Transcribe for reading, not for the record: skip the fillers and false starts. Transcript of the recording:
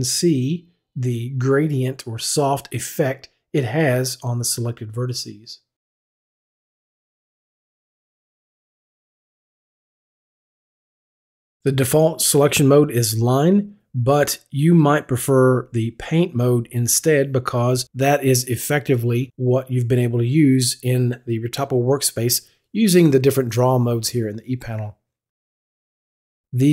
see the gradient or soft effect it has on the selected vertices. The default selection mode is line, but you might prefer the paint mode instead because that is effectively what you've been able to use in the Retopo workspace using the different draw modes here in the ePanel. The